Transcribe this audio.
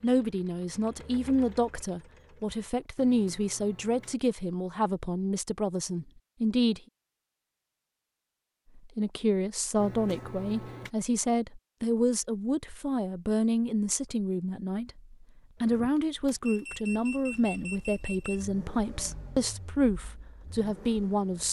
Nobody knows, not even the doctor, what effect the news we so dread to give him will have upon Mr. Brotherson. Indeed, in a curious, sardonic way, as he said, there was a wood fire burning in the sitting room that night, and around it was grouped a number of men with their papers and pipes. This proof to have been one of